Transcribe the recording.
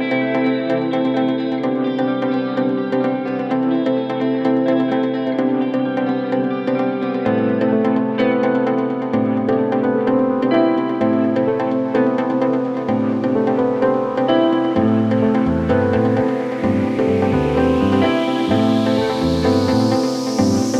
(no speech)